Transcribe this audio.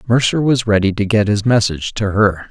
Mercer was ready to get his message to her.